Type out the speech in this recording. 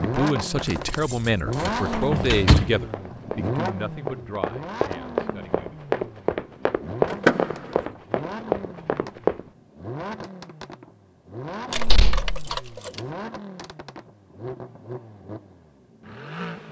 They blew in such a terrible manner that for 12 days together they could do nothing but dry hands cutting wood.